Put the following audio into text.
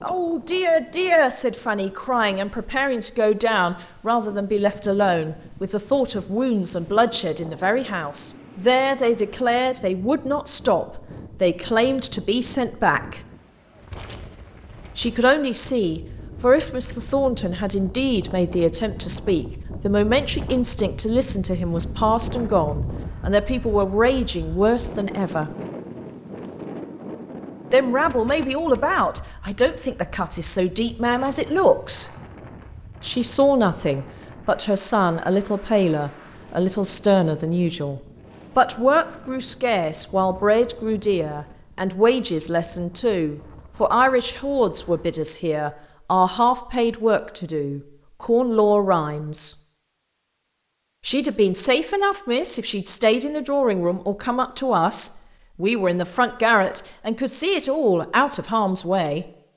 "Oh, dear, dear!" said Fanny, crying, and preparing to go down, rather than be left alone, with the thought of wounds and bloodshed in the very house. There they declared they would not stop; they claimed to be sent back. She could only see, for if Mr. Thornton had indeed made the attempt to speak, the momentary instinct to listen to him was past and gone, and their people were raging worse than ever. "Them rabble may be all about. I don't think the cut is so deep, ma'am, as it looks." She saw nothing, but her son, a little paler, a little sterner than usual. But work grew scarce while bread grew dear, and wages lessened too, for Irish hordes were bidders here, our half-paid work to do. Corn Law rhymes. "She'd have been safe enough, miss, if she'd stayed in the drawing-room or come up to us. We were in the front garret, and could see it all, out of harm's way."